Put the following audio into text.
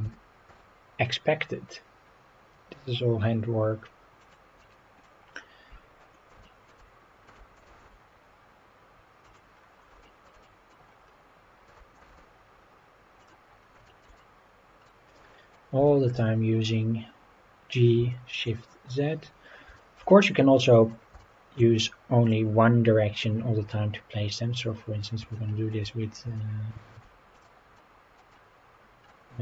expected. This is all handwork. All the time using G, Shift, Z. Of course, you can also use only one direction all the time to place them. So for instance, we're going to do this with